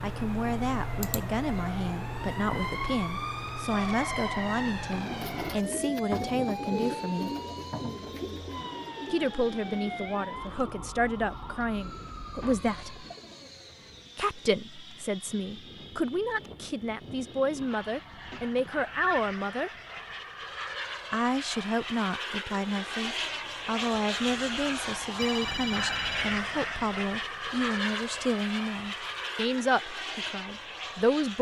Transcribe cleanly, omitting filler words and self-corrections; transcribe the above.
I can wear that with a gun in my hand, but not with a pin. So I must go to Lymington and see what a tailor can do for me. Peter pulled her beneath the water, for Hook had started up, crying, "What was that?" "Captain," said Smee, "could we not kidnap these boys' mother and make her our mother?" "I should hope not," replied Humphrey, "although I have never been so severely punished, and I hope, Pablo, you will never steal any more." "Game's up," he cried. "Those